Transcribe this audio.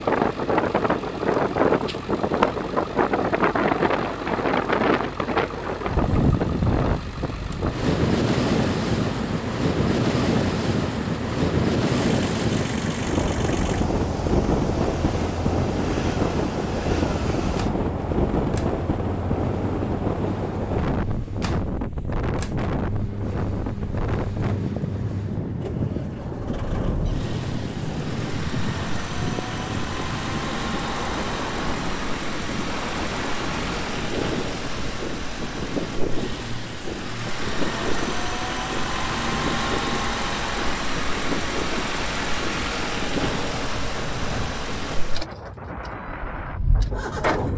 (no speech)